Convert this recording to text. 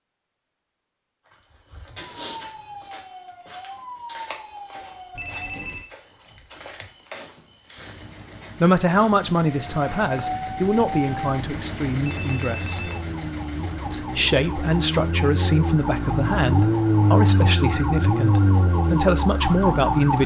No matter how much money this type has, he will not be inclined to extremes in dress. Shape and structure as seen from the back of the hand are especially significant and tell us much more about the individual